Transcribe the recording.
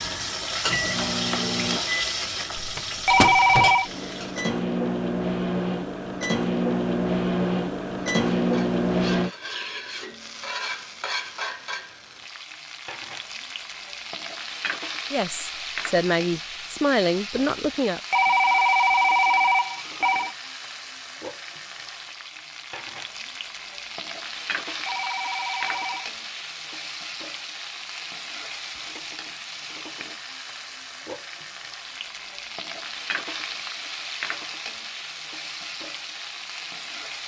Yes, said Maggie, smiling but not looking up.